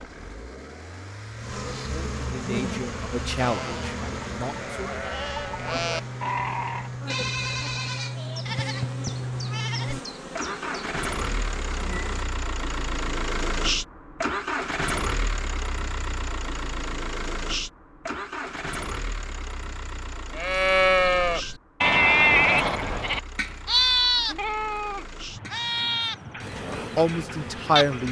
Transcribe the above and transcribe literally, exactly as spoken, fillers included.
The nature of a challenge, not so. Almost entirely